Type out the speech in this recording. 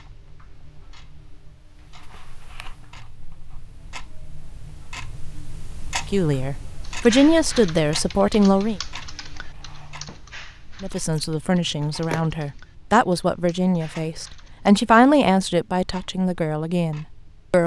Peculiar. Virginia stood there supporting Loreen. Magnificence of the furnishings around her. That was what Virginia faced, and she finally answered it by touching the girl again.